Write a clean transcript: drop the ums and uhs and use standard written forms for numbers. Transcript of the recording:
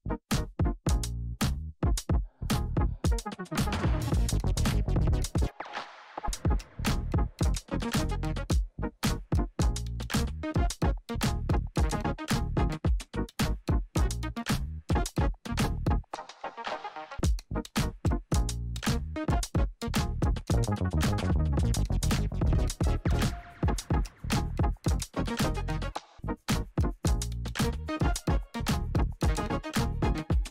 (no speech)